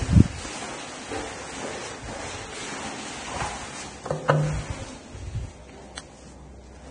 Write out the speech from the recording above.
(no speech)